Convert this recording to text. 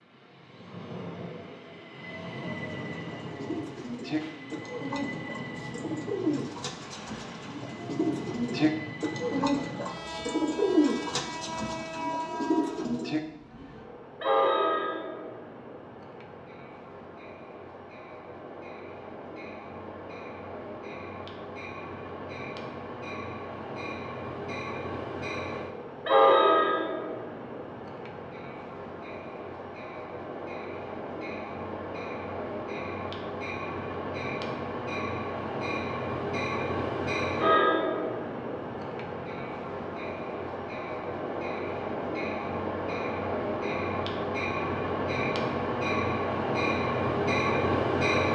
Tick. Tick. Tick.